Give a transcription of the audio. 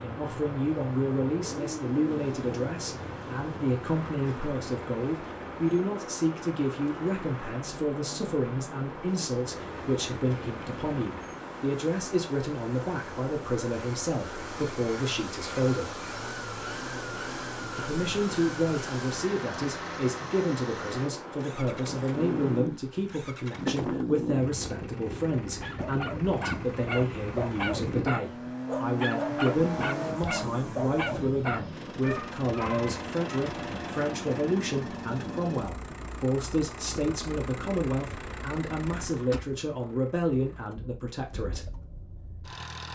offering you on your release list illuminated address and the accompanying purse of gold, we do not seek to give you recompense for the sufferings and insults which have been heaped upon you. The address is written on the back by the prisoner himself before the sheet is folded. The permission to write and receive letters is given to the prisoners for the purpose of enabling them to keep up a connection with their respectable friends, and not that they may hear the news of the day. I read Gibbon and Mosheim right through again, with Carlyle's Frederick, French Revolution and Cromwell, Forster's Statesmen of the Commonwealth, and a massive literature on rebellion and the Protectorate.